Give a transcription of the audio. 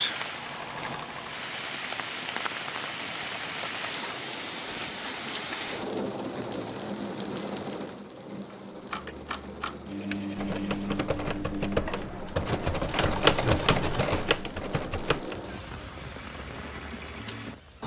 (no speech)